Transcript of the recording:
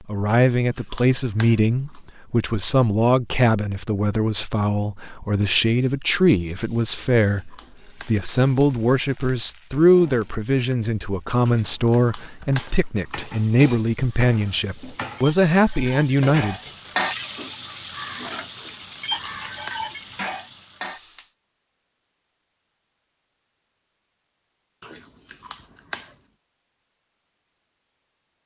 Arriving at the place of meeting, which was some log cabin if the weather was foul, or the shade of a tree if it was fair, the assembled worshippers threw their provisions into a common store and picnicked in neighborly companionship. It was a happy and united.